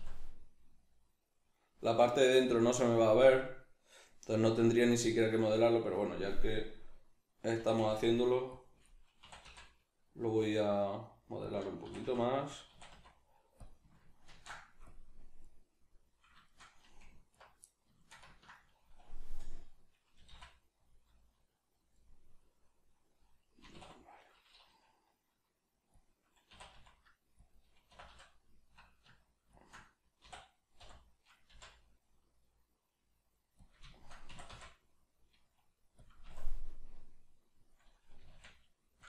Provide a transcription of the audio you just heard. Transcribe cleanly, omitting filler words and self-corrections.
La parte de dentro no se me va a ver, entonces no tendría ni siquiera que modelarlo, pero bueno, ya que estamos haciéndolo, lo voy a modelar un poquito más.